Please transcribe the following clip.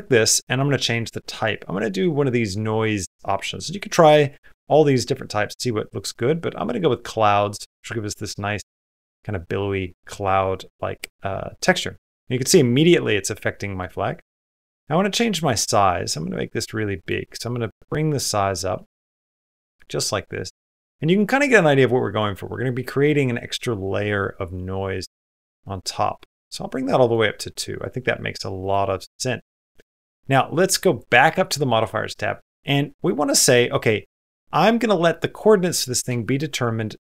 this and I'm going to change the type. I'm going to do one of these noise options. You could try all these different types, see what looks good, but I'm going to go with clouds, which will give us this nice kind of billowy cloud-like texture. And you can see immediately it's affecting my flag. I want to change my size. I'm going to make this really big. So I'm going to bring the size up just like this. And you can kind of get an idea of what we're going for. We're going to be creating an extra layer of noise on top. So I'll bring that all the way up to 2. I think that makes a lot of sense. Now let's go back up to the modifiers tab. And we want to say, okay, I'm going to let the coordinates of this thing be determined